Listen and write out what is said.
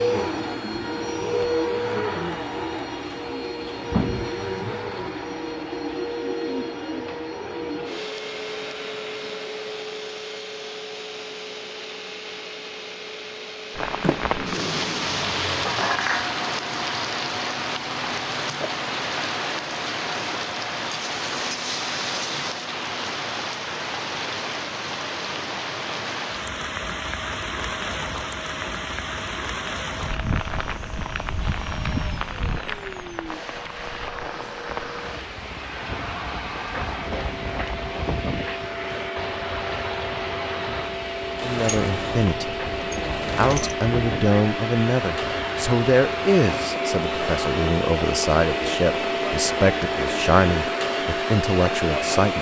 Another infinity, out under the dome of another. So there is, said the professor, leaning over the side of the ship, his spectacles shining with intellectual excitement.